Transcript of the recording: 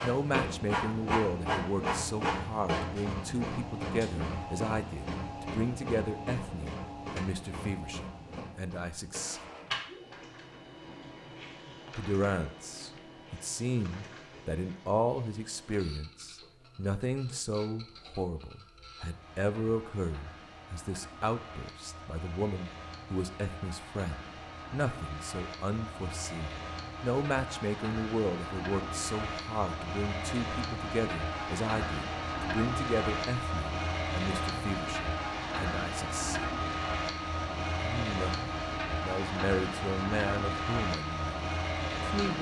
No matchmaker in the world ever worked so hard to bring two people together as I did, to bring together Ethne and Mr. Feversham. And I succeeded. To Durrance, it seemed that in all his experience, nothing so horrible had ever occurred as this outburst by the woman who was Ethne's friend. Nothing so unforeseen. No matchmaker in the world ever worked so hard to bring two people together as I did, to bring together Ethne and Mr. Feversham, and I succeeded. I was married to a man of whom I knew.